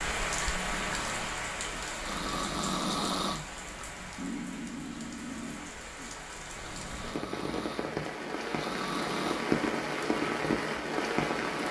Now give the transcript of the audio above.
(no speech)